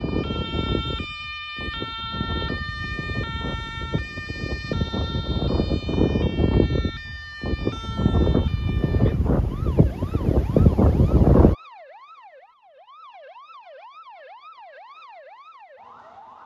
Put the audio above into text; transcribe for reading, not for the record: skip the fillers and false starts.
(no speech)